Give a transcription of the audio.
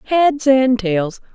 heads and tails,